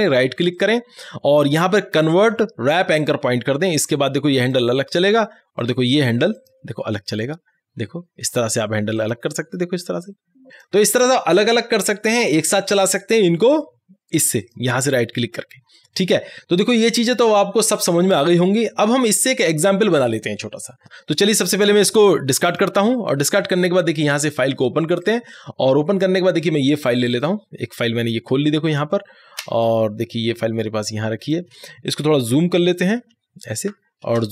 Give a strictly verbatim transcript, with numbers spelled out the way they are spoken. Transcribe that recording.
Right click करें और यहाँ पर कन्वर्ट रैप एंकर पॉइंट कर दें। इसके बाद देखो ये हैंडल अलग चलेगा और देखो ये हैंडल देखो अलग चलेगा। देखो इस तरह से आप हैंडल अलग कर सकते हैं। देखो इस तरह से, तो इस तरह से अलग अलग कर सकते हैं, एक साथ चला सकते हैं इनको इससे, यहां से राइट क्लिक करके। ठीक है, तो देखो ये चीजें तो आपको सब समझ में आ गई होंगी। अब हम इससे एक एग्जाम्पल बना लेते हैं छोटा सा। तो चलिए सबसे पहले मैं इसको डिस्कार्ड करता हूं और डिस्कार्ड करने के बाद देखिए यहां से फाइल को ओपन करते हैं और ओपन करने के बाद देखिए मैं ये फाइल ले लेता हूं। एक फाइल मैंने ये खोल ली देखो यहां पर, और देखिए ये फाइल मेरे पास यहां रखी है। इसको थोड़ा जूम कर लेते हैं ऐसे और